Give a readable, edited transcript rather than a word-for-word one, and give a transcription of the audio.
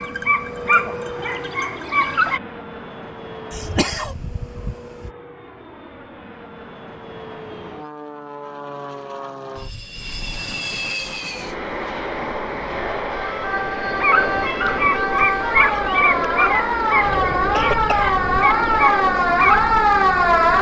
(no speech)